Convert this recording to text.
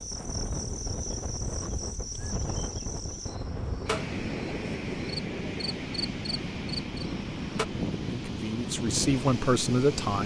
Convenience, receive one person at a time.